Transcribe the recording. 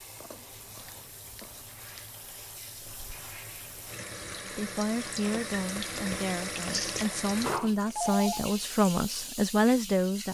They fired fewer guns and dare guns, and some from that side that was from us, as well as those that